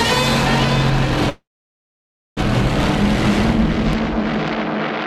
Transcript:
(no speech)